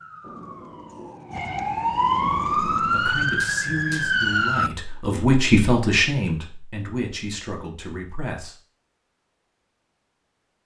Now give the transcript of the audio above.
A kind of serious delight of which he felt ashamed and which he struggled to repress.